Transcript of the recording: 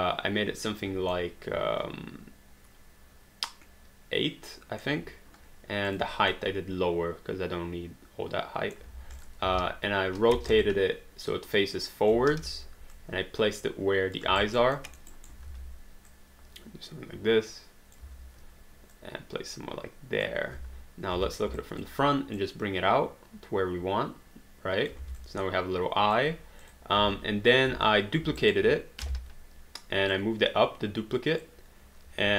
I made it something like 8, I think, and the height I did lower because I don't need all that height. And I rotated it so it faces forwards, and I placed it where the eyes are. Do something like this, and place some more like there. Now let's look at it from the front and just bring it out to where we want, right? So now we have a little eye. And then I duplicated it, and I moved it up, the duplicate,